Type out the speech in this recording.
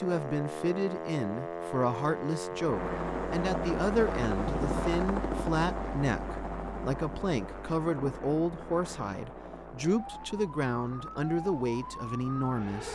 to have been fitted in for a heartless joke, and at the other end the thin, flat neck, like a plank covered with old horsehide, drooped to the ground under the weight of an enormous